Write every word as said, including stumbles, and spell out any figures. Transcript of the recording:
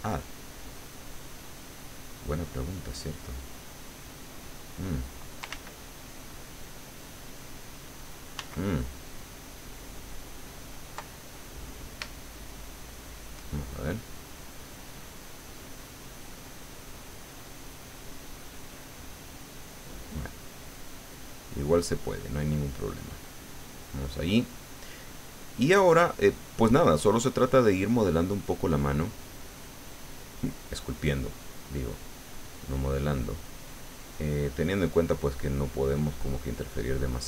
Ah, buena pregunta, ¿cierto? Mm. Mm. Vamos a ver. Bueno, igual se puede, no hay ningún problema. Vamos ahí. Y ahora, eh, pues nada, solo se trata de ir modelando un poco la mano. Esculpiendo, digo, no modelando. Eh, teniendo en cuenta pues que no podemos como que interferir demasiado.